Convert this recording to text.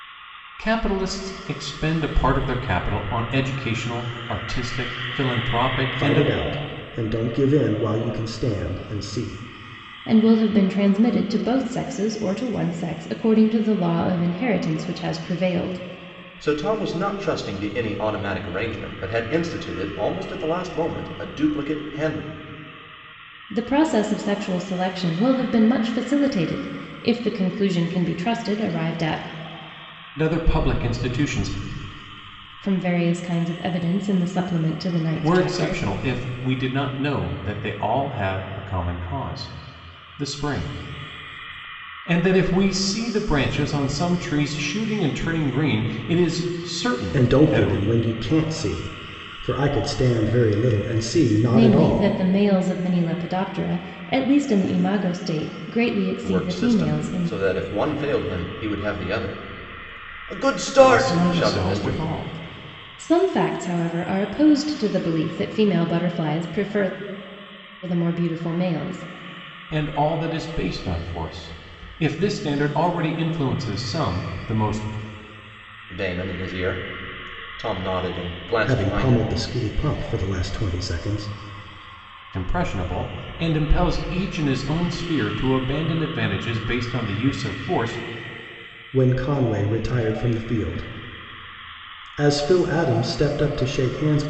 Capitalists expend a part of their capital on educational, artistic, philanthropic, Fight it out, and don't give in while you can stand and see. And will have been transmitted to both sexes or to one sex according to the law of inheritance which has prevailed. So Tom was not trusting to any automatic arrangement, but had instituted, almost at the last moment, a duplicate Henry. The process of sexual selection will have been much facilitated, if the conclusion can be trusted arrived at. And other public institutions, from various kinds of evidence in the supplement to the Knights were exceptional if we did not know that they all have a common cause, the spring. And that if we see the branches on some trees shooting and turning green, it is certain. And don't give in when you can't see, for I could stand very little and see not at all. Namely, that the males of many Lepidoptera, at least in the imago state, greatly exceed the females in... So that if one failed him, he would have the other. A good start! Shouted Mr. Hall. Some facts, however, are opposed to the belief that female butterflies prefer the more beautiful males. And all that is based on force. If this standard already influences some, the most... Damon in his ear. Tom nodded and glanced behind him. Having pummeled the school pump for the last 20 seconds. Impressionable, and impels each in his own sphere to abandon advantages based on the use of force. When Conway retired from the field. As Phil Adams stepped up to shake hands